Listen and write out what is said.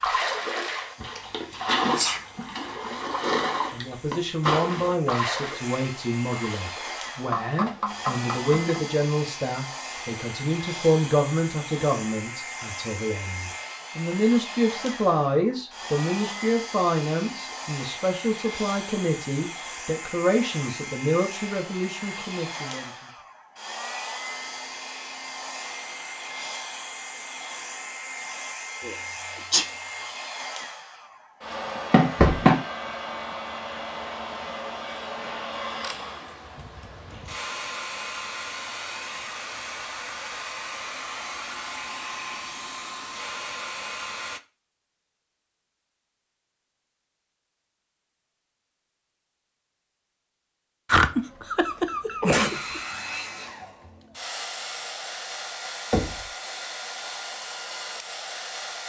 And now position one by one slips away to modulo, where, under the wing of the General Staff, they continue to form government after government at every end. From the Ministry of Supplies, the Ministry of Finance, and the Special Supply Committee, declarations that the Military Revolutionary Committee mentioned.